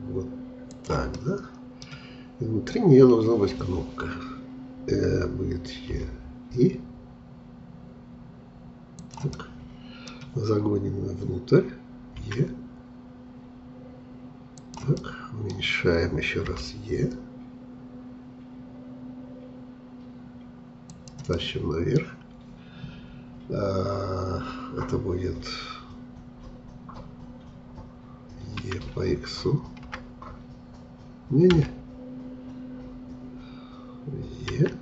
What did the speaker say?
Вот так, да? И внутри нее должна быть кнопка. Будет и так, загоним ее внутрь. Так, уменьшаем еще раз тащим наверх. Это будет по x. Не.